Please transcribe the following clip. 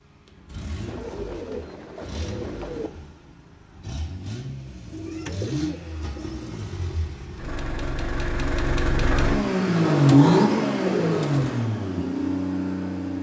(no speech)